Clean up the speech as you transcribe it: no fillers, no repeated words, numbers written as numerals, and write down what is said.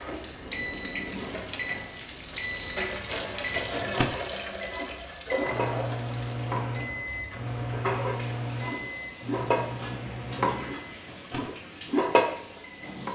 (no speech)